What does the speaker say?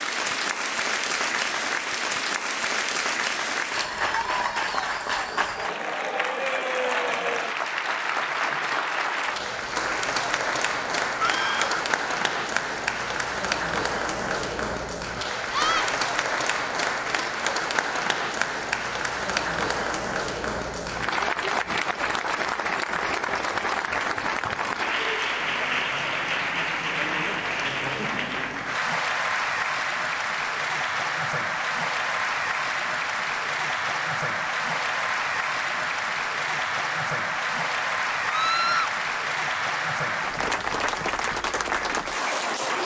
(no speech)